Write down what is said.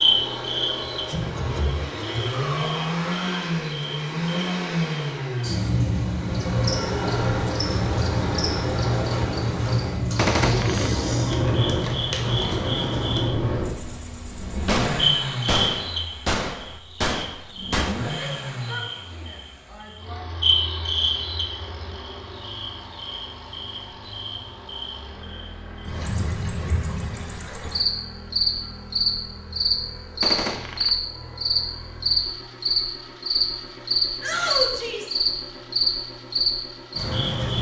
Oh, jeez!